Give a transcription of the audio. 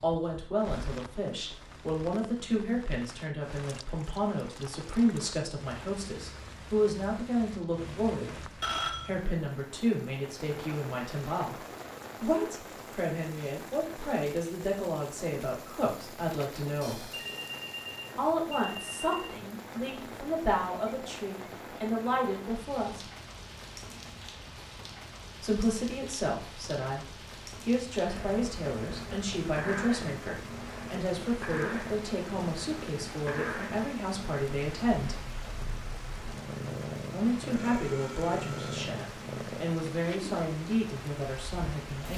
All went well until the fish, when one of the 2 hairpins turned up in the pompano to the supreme disgust of my hostess, who was now beginning to look worried. Hairpin number 2 made its debut in my timbale. "What?" cried Henriette. "What, pray, does the Decalogue say about cooks? I'd love to know." All at once, something leaped from the bough of a tree and alighted before us. "Simplicity itself," said I. "He is dressed by his tailors, and she by her dressmaker. And as for food, they take home a suitcase full of it from every house party they attend." Only too happy to oblige Mrs. Shannon, and was very sorry indeed to hear that her son had been